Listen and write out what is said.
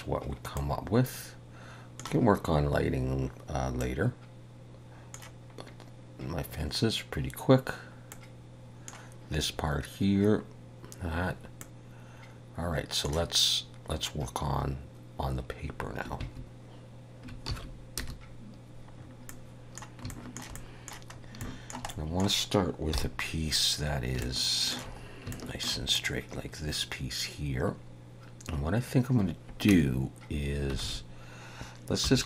what we come up with. We can work on lighting later. But my fences are pretty quick. This part here, that. All right, so let's work on the paper now. I want to start with a piece that is nice and straight, like this piece here. And what I think I'm going to do is, let's just